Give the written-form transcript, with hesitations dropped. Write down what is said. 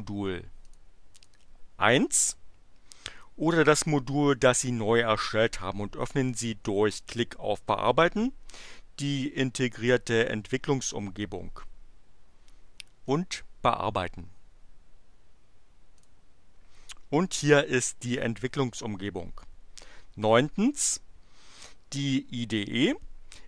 Modul 1 oder das Modul, das Sie neu erstellt haben, und öffnen Sie durch Klick auf Bearbeiten die integrierte Entwicklungsumgebung und bearbeiten. Und hier ist die Entwicklungsumgebung. 9. Die IDE